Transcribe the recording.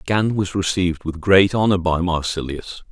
Gan was received with great honor by Marsilius.